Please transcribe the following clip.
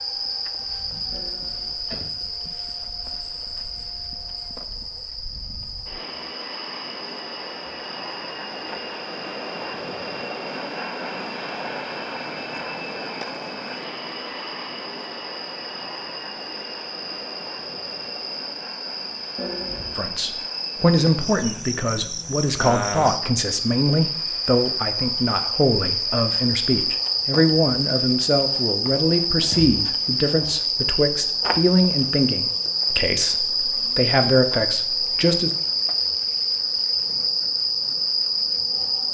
Point is important because what is called thought consists mainly, though I think not wholly, of inner speech. Every one of himself will readily perceive the difference betwixt feeling and thinking. Case, they have their effects just as